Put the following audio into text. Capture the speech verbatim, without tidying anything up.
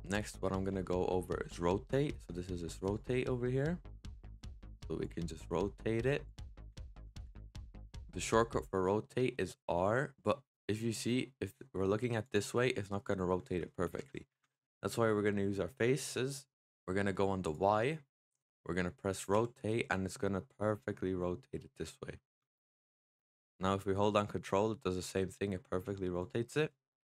Next, what I'm going to go over is rotate. So this is this rotate over here. So we can just rotate it. The shortcut for rotate is R, but if you see, if we're looking at this way, it's not going to rotate it perfectly. That's why we're going to use our faces. We're going to go on the Y. We're going to press rotate, and it's going to perfectly rotate it this way. Now, if we hold on control, it does the same thing. It perfectly rotates it.